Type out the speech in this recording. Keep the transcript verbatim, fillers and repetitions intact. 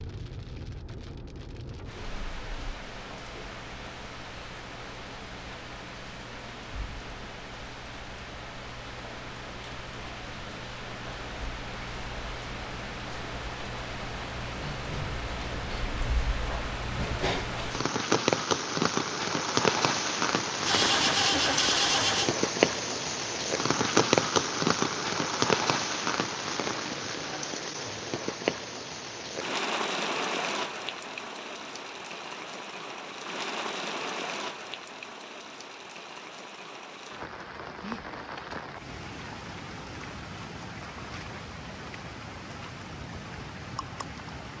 (no speech)